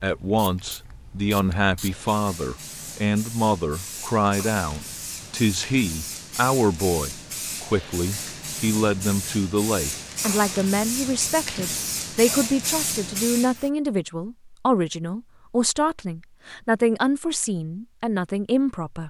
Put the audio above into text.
At once the unhappy father and mother cried out, "'Tis he, our boy!" Quickly he led them to the lake. And like the men he respected, they could be trusted to do nothing individual, original, or startling, nothing unforeseen, and nothing improper.